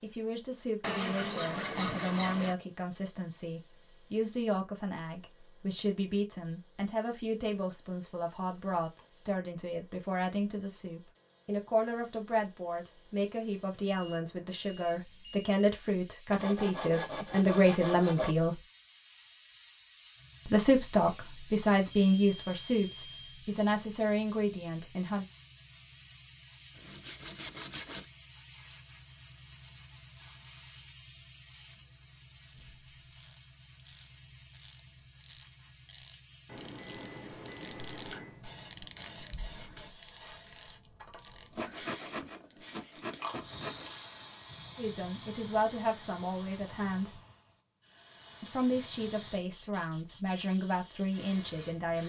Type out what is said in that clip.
If you wish the soup to be richer and have a more milky consistency, use the yolk of an egg, which should be beaten, and have a few tablespoonfuls of hot broth stirred into it before adding to the soup. In a corner of the bread board make a heap of the almonds with the sugar, the candied fruit cut in pieces, and the grated lemon peel. The soup stock, besides being used for soups, is a necessary ingredient in reason, it is well to have some always at hand. From this sheet of paste rounds, measuring about 3 inches in diameter.